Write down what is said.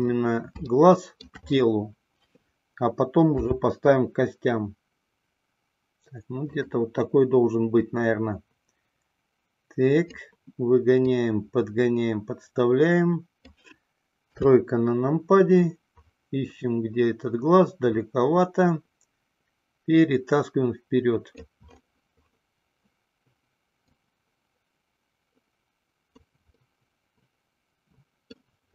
именно глаз к телу, а потом уже поставим к костям. Так, ну где-то вот такой должен быть, наверное. Так, выгоняем, подгоняем, подставляем. Тройка на нампаде. Ищем, где этот глаз, далековато. Перетаскиваем вперед.